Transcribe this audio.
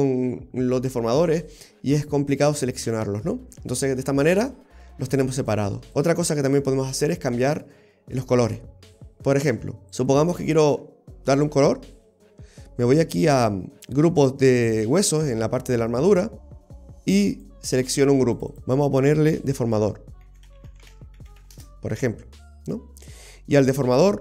los deformadores y es complicado seleccionarlos, ¿no? Entonces de esta manera los tenemos separados. Otra cosa que también podemos hacer es cambiar los colores. Por ejemplo, supongamos que quiero darle un color. Me voy aquí a grupos de huesos en la parte de la armadura y selecciono un grupo. Vamos a ponerle deformador, por ejemplo, ¿no? Y al deformador